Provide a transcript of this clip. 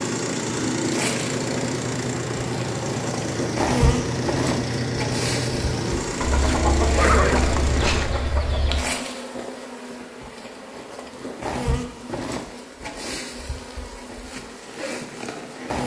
(no speech)